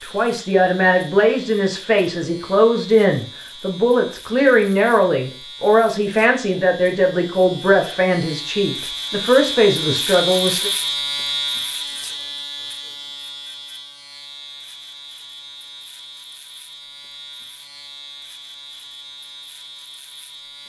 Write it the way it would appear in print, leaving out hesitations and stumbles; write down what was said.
Twice the automatic blazed in his face as he closed in, the bullets clearing narrowly, or else he fancied that their deadly cold breath fanned his cheek. The first phase of the struggle was